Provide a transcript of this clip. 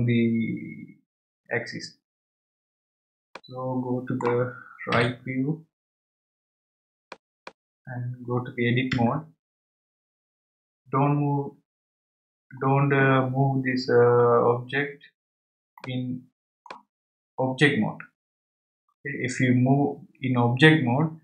the axis. So go to the right view and go to the edit mode. Don't move this object in object mode. Okay, if you move in object mode,